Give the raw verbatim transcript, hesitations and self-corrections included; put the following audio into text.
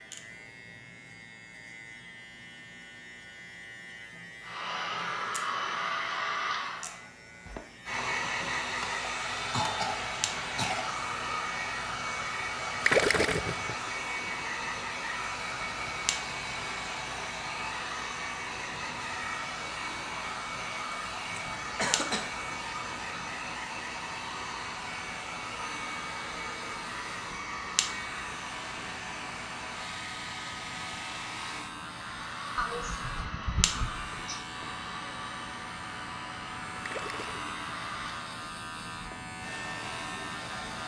(no speech)